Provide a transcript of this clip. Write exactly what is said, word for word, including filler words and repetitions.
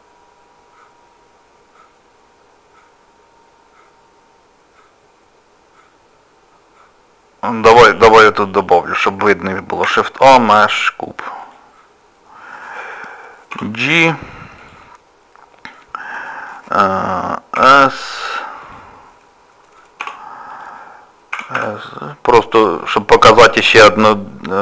Давай, давай я тут добавлю, щоб видно було. Shift-A, Mesh, куб. G, S, S, просто, щоб показати ще одну